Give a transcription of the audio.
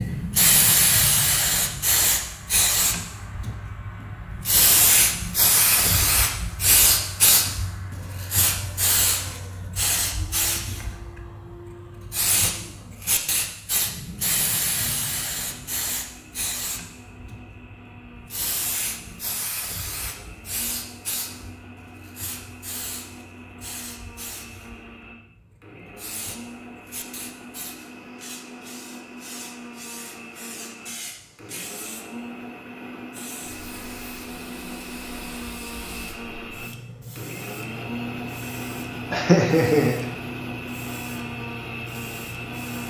(no speech)